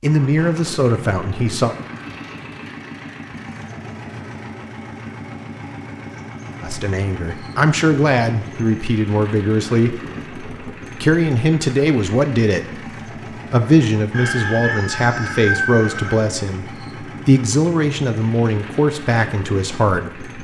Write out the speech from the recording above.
In the mirror of the soda fountain, he saw... Lust and anger. I'm sure glad, he repeated more vigorously. Carrying him today was what did it. A vision of Mrs. Waldron's happy face rose to bless him. The exhilaration of the morning coursed back into his heart.